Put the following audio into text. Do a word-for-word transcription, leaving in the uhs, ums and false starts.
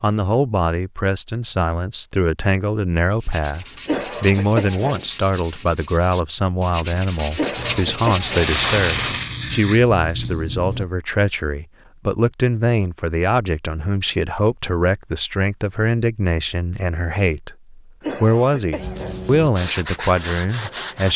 On the whole body pressed in silence through a tangled and narrow path, being more than once startled by the growl of some wild animal whose haunts they disturbed. She realized the result of her treachery, but looked in vain for the object on whom she had hoped to wreak the strength of her indignation and her hate. Where was he? Will, answered the quadroon, as